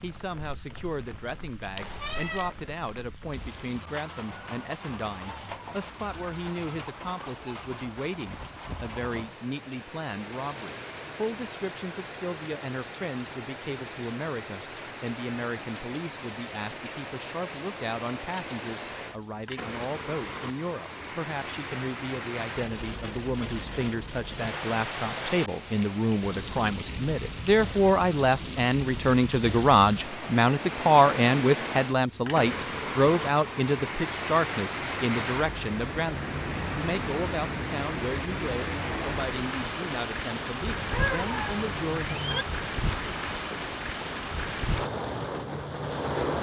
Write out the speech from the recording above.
He somehow secured the dressing bag and dropped it out at a point between Grantham and Essendine, a spot where he knew his accomplices would be waiting, a very neatly planned robbery. Full descriptions of Sylvia and her friends would be cabled to America, and the American police would be asked to keep a sharp lookout on passengers arriving on all boats from Europe. Perhaps she can reveal the identity of the woman whose fingers touched that glass-top table in the room where the crime was committed. Therefore, I left and, returning to the garage, mounted the car and, with headlamps alight, drove out into the pitch darkness in the direction of Grantham. You may go about the town where you will, providing you do not attempt to leave it. Then the majority...